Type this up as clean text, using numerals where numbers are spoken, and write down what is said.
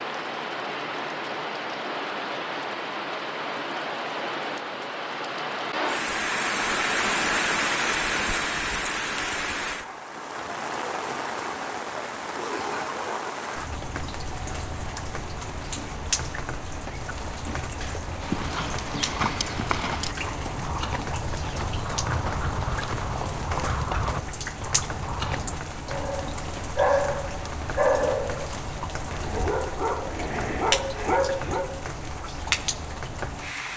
(no speech)